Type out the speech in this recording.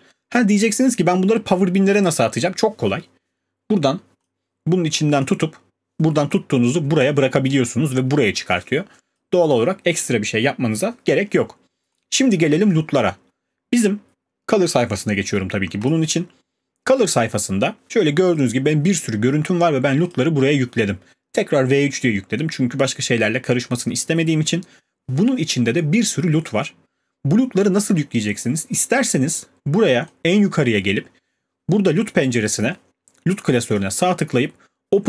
Ha diyeceksiniz ki ben bunları power binlere nasıl atacağım? Çok kolay. Buradan bunun içinden tutup buradan tuttuğunuzu buraya bırakabiliyorsunuz ve buraya çıkartıyor. Doğal olarak ekstra bir şey yapmanıza gerek yok. Şimdi gelelim lootlara. Bizim color sayfasına geçiyorum tabii ki bunun için. Color sayfasında şöyle gördüğünüz gibi benim bir sürü görüntüm var ve ben lootları buraya yükledim. Tekrar V3 diye yükledim çünkü başka şeylerle karışmasını istemediğim için. Bunun içinde de bir sürü loot var. Bu lootları nasıl yükleyeceksiniz? İsterseniz buraya en yukarıya gelip burada loot penceresine, loot klasörüne sağ tıklayıp